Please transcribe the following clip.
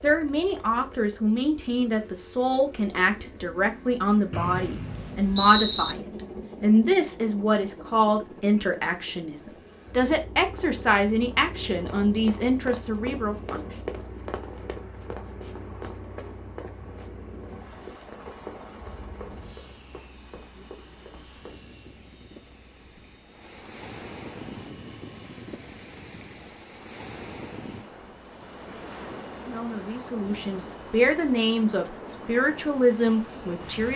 There are many authors who maintain that the soul can act directly on the body and modify it, and this is what is called interactionism. Does it exercise any action on these intracerebral functions? None of these solutions bear the names of spiritualism, materialism,